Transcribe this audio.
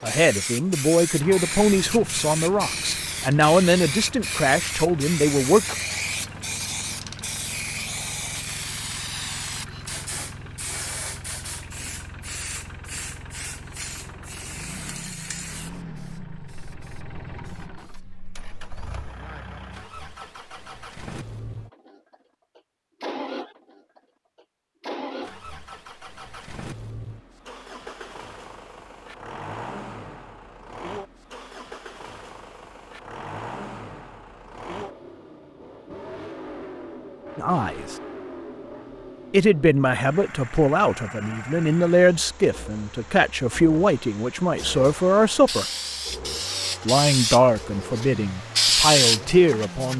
Ahead of him, the boy could hear the pony's hoofs on the rocks, and now and then a distant crash told him they were working. Eyes. It had been my habit to pull out of an evening in the laird's skiff and to catch a few whiting which might serve for our supper. Lying dark and forbidding, piled tier upon